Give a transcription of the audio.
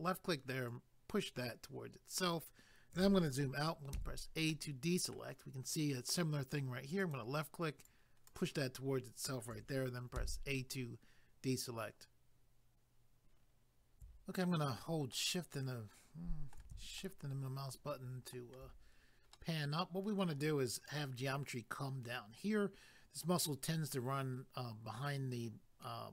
left click there and push that towards itself. Then I'm going to zoom out. I'm going to press A to deselect. We can see a similar thing right here. I'm going to left click, push that towards itself right there, then press A to deselect. Okay, I'm going to hold shift and the mouse button to pan up. What we want to do is have geometry come down here. This muscle tends to run behind the